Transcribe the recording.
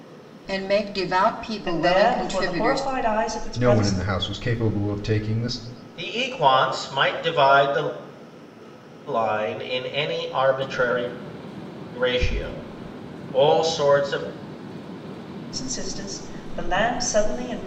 And make devout people willing contributors. The horrified eyes of its no one in the house was capable of taking this. The equants might divide the line in any arbitrary ratio. All sorts of... Insistence, the lamp suddenly and